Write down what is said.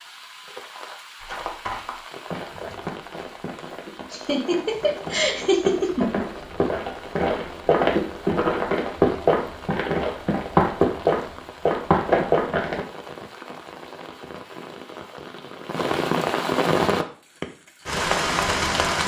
(no speech)